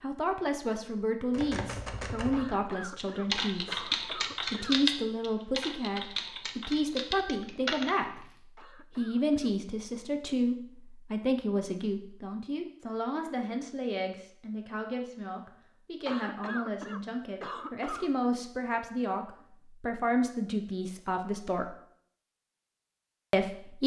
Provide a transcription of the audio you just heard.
How thoughtless was Roberto Liz, her only thoughtless children tease. He teased the little pussycat, he teased the puppy, think of that. He even teased his sister too. I think he was a goop, don't you? So long as the hens lay eggs and the cow gives milk, we can have omelets and junket. For Eskimos, perhaps the auk performs the duties of the stork. If